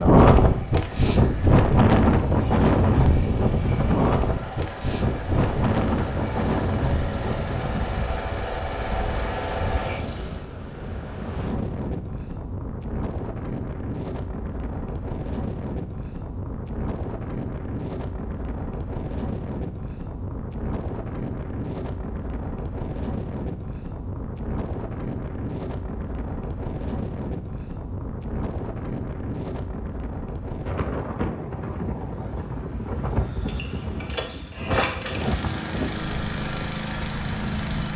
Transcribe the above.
(no speech)